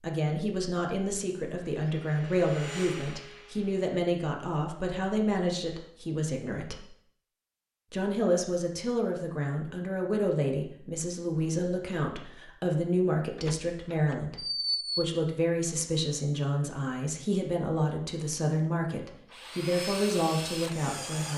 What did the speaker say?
Again, he was not in the secret of the Underground Railroad movement. He knew that many got off, but how they managed it, he was ignorant. John Hillis was a tiller of the ground under a widow lady, Mrs. Louisa LeCount, of the Newmarket District, Maryland, which looked very suspicious in John's eyes. He had been allotted to the Southern market. He therefore resolved to look out for a